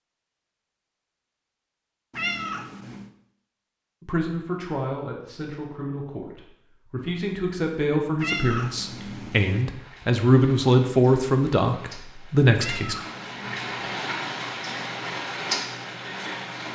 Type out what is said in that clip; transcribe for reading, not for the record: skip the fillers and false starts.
Prisoner for trial at the Central Criminal Court, refusing to accept bail for his appearance, and, as Reuben was led forth from the dock, the next case.